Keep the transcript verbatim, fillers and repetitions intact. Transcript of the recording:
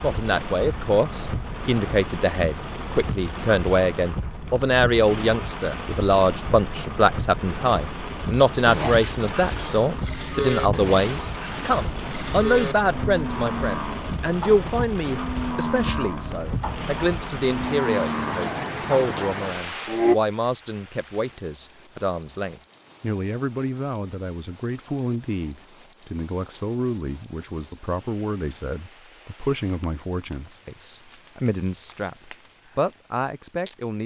Not in that way, of course. He indicated the head, quickly turned away again, of an airy old youngster with a large bunch of black satin tie. Not in admiration of that sort, but in other ways. Come, I'm no bad friend to my friends, and you'll find me especially so. A glimpse of the interior of the coat told Romoran why Marsden kept waiters at arm's length. Nearly everybody vowed that I was a great fool indeed, to neglect so rudely, which was the proper word they said, the pushing of my fortunes. Amid strap. But I expect it'll need